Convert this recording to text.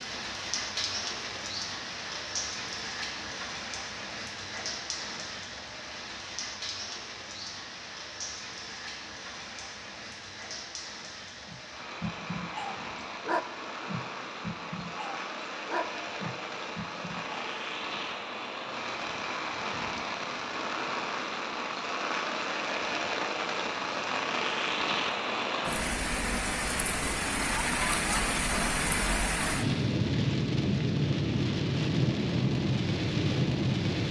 (no speech)